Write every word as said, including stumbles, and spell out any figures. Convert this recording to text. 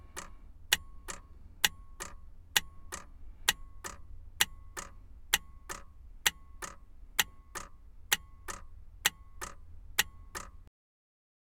(no speech)